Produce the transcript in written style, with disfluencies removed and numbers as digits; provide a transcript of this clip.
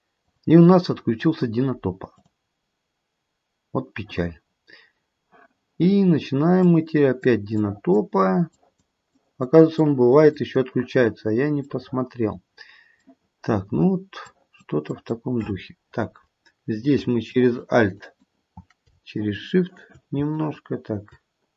И у нас отключился Динотопа. Вот печаль. И начинаем мы теперь опять Динотопа. Оказывается, он бывает еще отключается, а я не посмотрел. Так, ну вот что-то в таком духе. Так, здесь мы через Alt, через Shift немножко так